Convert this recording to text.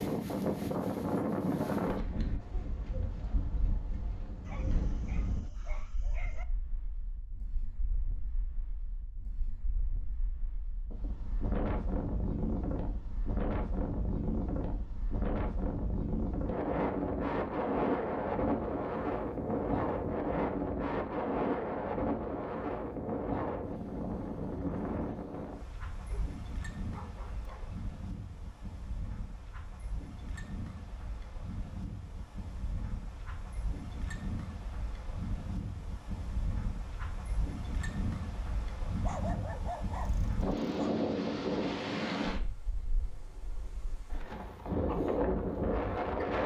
(no speech)